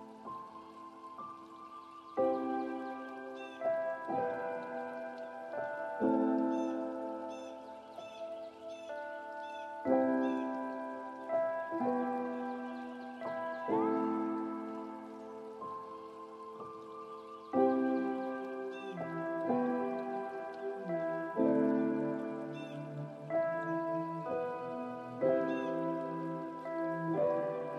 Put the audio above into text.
(no speech)